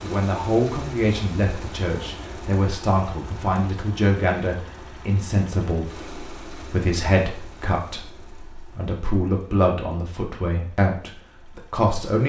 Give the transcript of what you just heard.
When the whole congregation had left the church, they were startled to find little Joe Gander insensible, with his head cut, and a pool of blood on the footway. The cost only